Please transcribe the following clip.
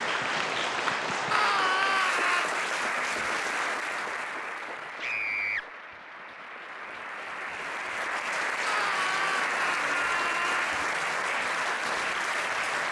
(no speech)